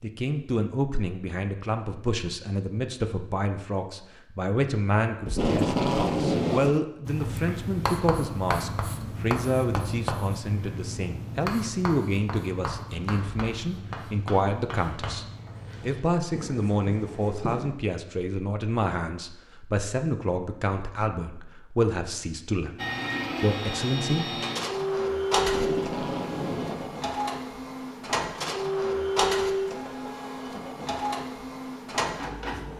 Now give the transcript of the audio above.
They came to an opening behind a clump of bushes and in the midst of a pile of rocks, by which a man could scarcely pass. Well, then the Frenchman took off his mask. Fraser, with the chief's consent, did the same. "Shall we see you again to give us any information?" inquired the Countess. "If by 6 in the morning the 4,000 piastres are not in my hands, by 7 o'clock the Count Albert will have ceased to live." "Your Excellency?"